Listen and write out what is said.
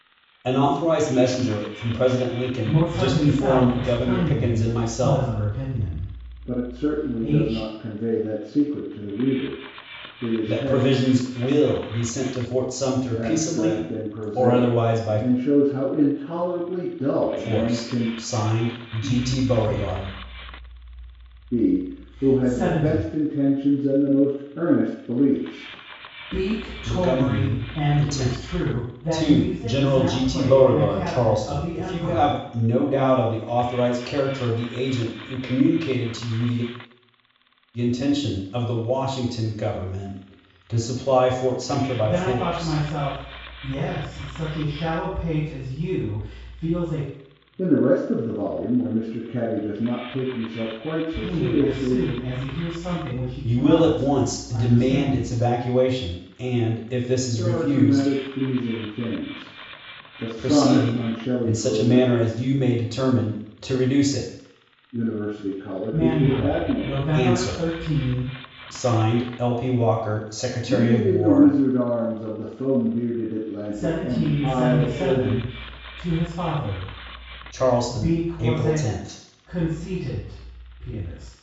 An authorized messenger from President Lincoln just informed Governor Pickens and myself. But it certainly does not convey that secret to the reader. That provisions will be sent to Fort Sumter peaceably or otherwise by and shows how intolerably dull force. Signed, G.T. Beauregard. B, who has the best intentions and the most earnest beliefs. Montgomery and to General G.T. Beauregard, Charleston. If you have no doubt of the authorized character of the agent who communicated to you the intention of the Washington government to supply Fort Sumter by force. Then I thought to myself, yes, such a shallow page as you feels a... In the rest of the volume, where Mr. Caddy does not take himself quite so seriously, as he hears something which you will at once demand its evacuation, and if this is refused, proceed in such a manner as you may determine to reduce it. University College. Answer. 13. Signed, L.P. Walker, Secretary of War. The wizard arms of the foam-bearded Atlantic. 1777. To his father. Charleston, April 10th. Conceited pianist.